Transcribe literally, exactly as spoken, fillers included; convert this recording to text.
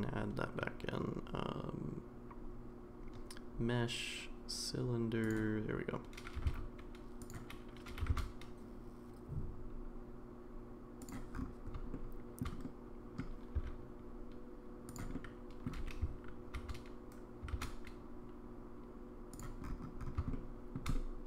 Add that back in. Um, mesh cylinder. There we go.